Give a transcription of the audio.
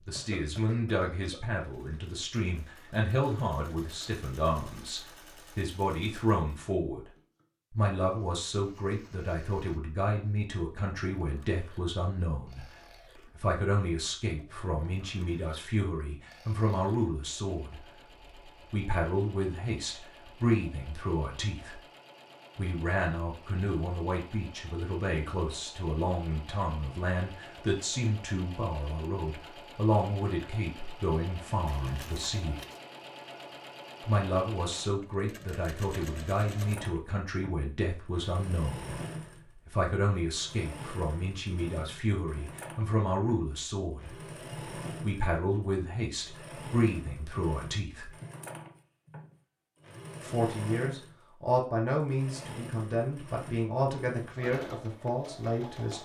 The steersman dug his paddle into the stream and held hard with stiffened arms, his body thrown forward. My love was so great that I thought it would guide me to a country where death was unknown. If I could only escape from Inchimida's fury and from our ruler's sword. We paddled with haste, breathing through our teeth. We ran our canoe on the white beach of a little bay close to a long tongue of land that seemed to bar our road, a long wooded cape going far into the sea. My love was so great that I thought it would guide me to a country where death was unknown. If I could only escape from Inchimida's fury and from our ruler's sword. We paddled with haste, breathing through our teeth. 40 years, ought by no means to be condemned, but being altogether cleared of the faults laid to his